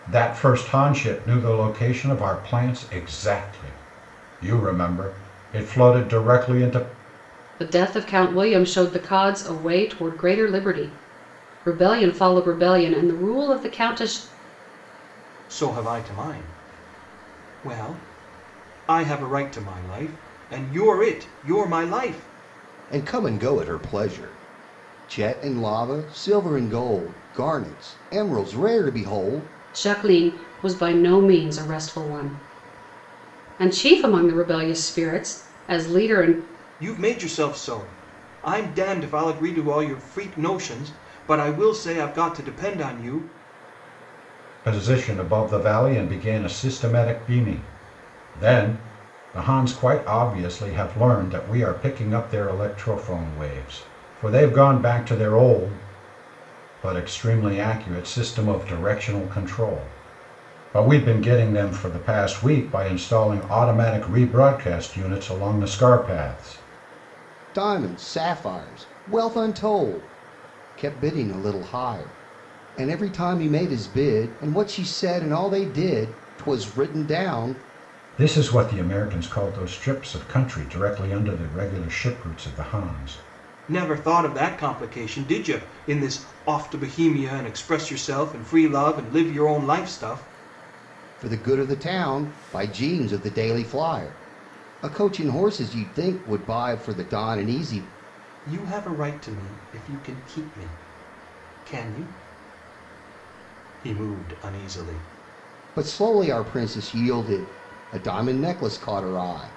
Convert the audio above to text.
That first Han ship knew the location of our plants exactly. You remember, it floated directly into... The death of Count William showed the Cods a way toward greater liberty. Rebellion followed rebellion, and the rule of the Countess... So have I to mine. Well, I have a right to my life, and you're it. You're my life. And come and go at her pleasure. Jet and lava, silver and gold, garnets, emeralds rare to behold. Jacqueline was by no means a restful one. And chief among the rebellious spirits, as leader and... You've made yourself so. I'm damned if I'll agree to all your freak notions, but I will say I've got to depend on you. Position above the valley and began a systematic beaming. Then, the Hans quite obviously have learned that we are picking up their electrophone waves, for they've gone back to their old, but extremely accurate system of directional control. But we've been getting them for the past week by installing automatic rebroadcast units along the scar paths. Diamonds, sapphires, wealth untold. Kept bidding a little higher. And every time he made his bid, and what she said and all they did, 'twas written down. This is what the Americans called those strips of country directly under the regular ship routes of the Hans. Never thought of that complication, did you, in this off to Bohemia and express yourself and free love and live your own life stuff? For the good of the town, by Jeems of the Daily Flyer. A coach and horses you'd think would buy for the Don and Easy. You have a right to me if you can keep me. Can you? He moved uneasily. But slowly our princess yielded. A diamond necklace caught her eye.